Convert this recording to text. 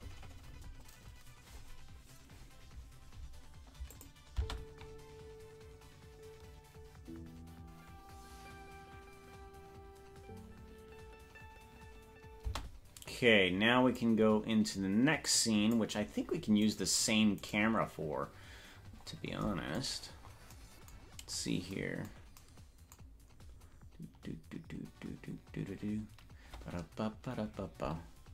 Okay, now we can go into the next scene, which I think we can use the same camera for, to be honest. Let's see here.